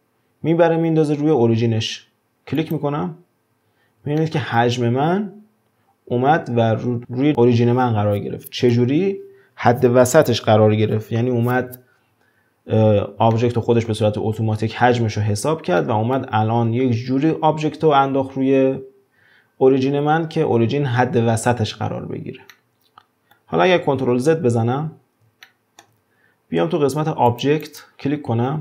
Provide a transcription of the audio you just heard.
میبره میندازه روی اوریجینش. کلیک میکنم، میبینید که حجم من اومد و روی اوریجین من قرار گرفت. چجوری؟ حد وسطش قرار گرفت، یعنی اومد آبجکت خودش به صورت اتوماتیک حجمش رو حساب کرد و اومد الان یک جوری آبجکت رو انداخت روی اوریجین من که اوریجین حد وسطش قرار بگیره. حالا اگر کنترل Z بزنم، بیام تو قسمت آبجکت کلیک کنم،